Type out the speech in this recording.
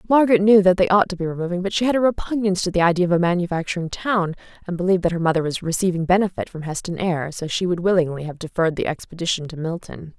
Margaret knew that they ought to be removing, but she had a repugnance to the idea of a manufacturing town, and believed that her mother was receiving benefit from Heston Air, so she would willingly have deferred the expedition to Milton.